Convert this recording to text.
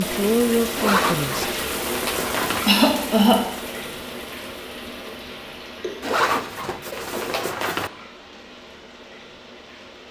Control your confidence.